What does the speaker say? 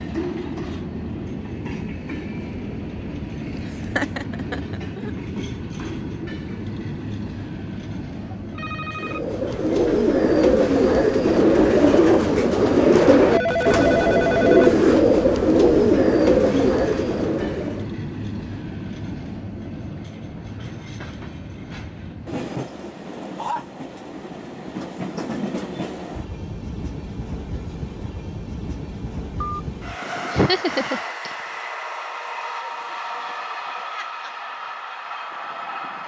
(no speech)